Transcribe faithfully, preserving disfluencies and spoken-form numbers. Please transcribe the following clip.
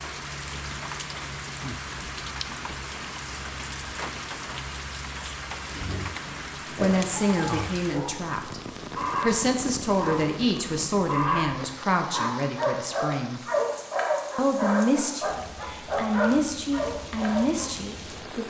When that singer became entrapped, her senses told her that each, with sword in hand, was crouching ready for the spring. Oh, the mischief, and mischief, and mischief, the